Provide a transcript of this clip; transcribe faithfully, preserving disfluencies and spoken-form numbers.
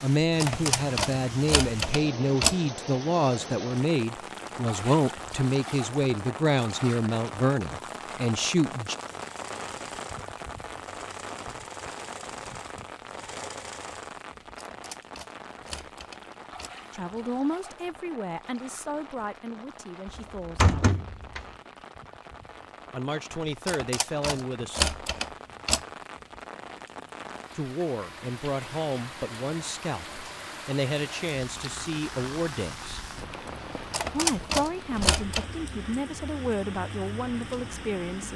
A man who had a bad name and paid no heed to the laws that were made was wont to make his way to the grounds near Mount Vernon and shoot Travelled almost everywhere and is so bright and witty when she thaws. On March twenty-third, they fell in with us to war and brought home but one scalp, and they had a chance to see a war dance. Why, Florrie Hamilton, to think you've never said a word about your wonderful experiences.